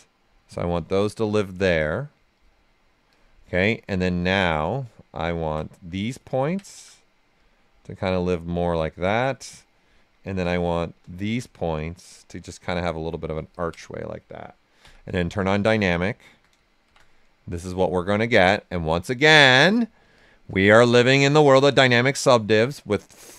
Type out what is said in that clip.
So I want those to live there. Okay, and then now I want these points to kind of live more like that. And then I want these points to just kind of have a little bit of an archway like that. And then turn on dynamic. This is what we're going to get. And once again, we are living in the world of dynamic subdivs with